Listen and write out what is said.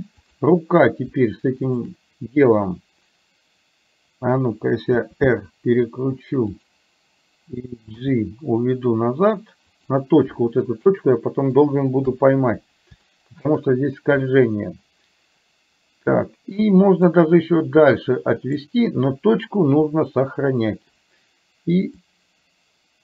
рука теперь с этим делом. А ну-ка, если я R перекручу и G уведу назад на точку, вот эту точку я потом должен буду поймать, потому что здесь скольжение. Так, и можно даже еще дальше отвести, но точку нужно сохранять. И